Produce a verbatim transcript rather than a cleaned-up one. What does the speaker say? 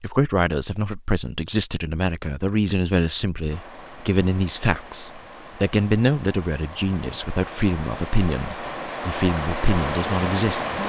If great writers have not at present existed in America, the reason is very simply given in these facts. There can be no literary genius without freedom of opinion, and freedom of opinion does not exist.